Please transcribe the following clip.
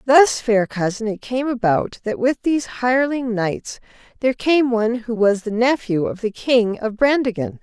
Thus, fair cousin, it came about that with these hireling knights there came one who was the nephew of the king of Brandegond.